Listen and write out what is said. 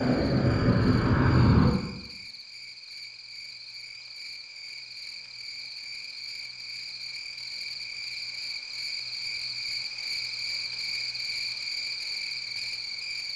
(no speech)